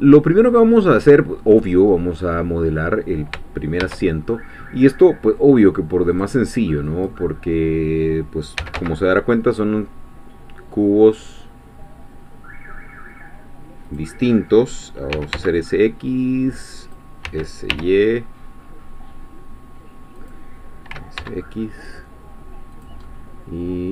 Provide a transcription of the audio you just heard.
Lo primero que vamos a hacer, obvio, vamos a modelar el primer asiento. Y esto, pues obvio que por demás sencillo, ¿no? Porque, pues, como se dará cuenta, son cubos distintos. Vamos a hacer SX, SY, SX y